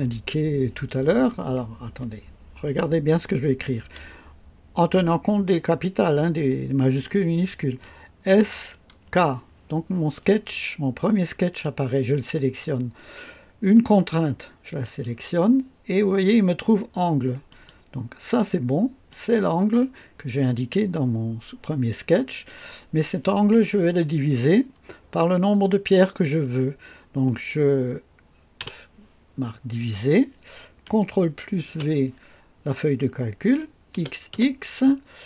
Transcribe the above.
indiqué tout à l'heure. Alors, attendez, regardez bien ce que je vais écrire. En tenant compte des capitales, des majuscules, minuscules. SK. Donc mon premier sketch apparaît, je le sélectionne. Une contrainte, je la sélectionne. Et vous voyez, il me trouve angle. Donc ça c'est bon, c'est l'angle que j'ai indiqué dans mon premier sketch. Mais cet angle, je vais le diviser par le nombre de pierres que je veux. Donc je marque diviser, CTRL plus V, la feuille de calcul, XX,